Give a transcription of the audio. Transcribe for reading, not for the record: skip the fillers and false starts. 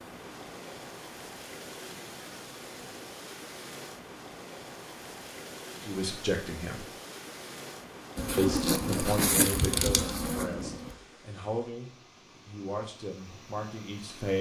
He was ejecting him. Faced the point where they go rest. And Hogan, he watched him marking each phase.